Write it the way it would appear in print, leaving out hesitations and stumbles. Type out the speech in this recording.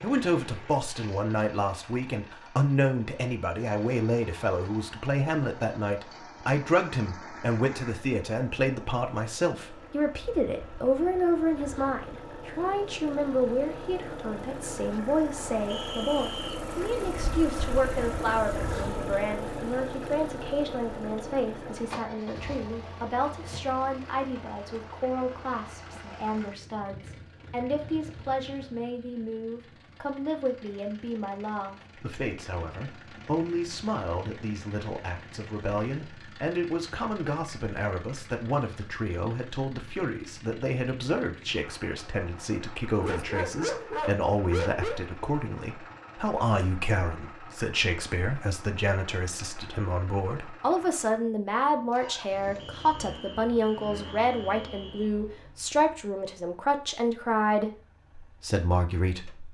I went over to Boston one night last week, and unknown to anybody, I waylaid a fellow who was to play Hamlet that night. I drugged him, and went to the theatre and played the part myself. He repeated it over and over in his mind, trying to remember where he had heard that same voice say, "Come on." He made an excuse to work in the flower bed on the veranda, and lurked a glance occasionally at the man's face as he sat under the tree, a belt of straw and ivy buds with coral clasps and amber studs. "And if these pleasures may thee move, come live with me and be my love." The fates, however, only smiled at these little acts of rebellion, and it was common gossip in Erebus that one of the trio had told the Furies that they had observed Shakespeare's tendency to kick over the traces, and always acted accordingly. "How are you, Karen?" said Shakespeare, as the janitor assisted him on board. All of a sudden, the mad March Hare caught up the bunny uncle's red, white, and blue striped rheumatism crutch and cried, "Said Marguerite,